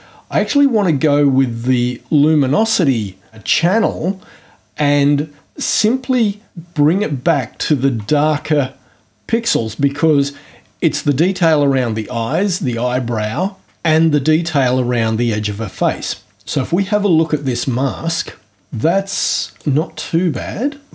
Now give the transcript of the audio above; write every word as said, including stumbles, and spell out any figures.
I actually want to go with the luminosity channel and simply bring it back to the darker pixels, because it's the detail around the eyes, the eyebrow, and the detail around the edge of her face. So if we have a look at this mask, that's not too bad.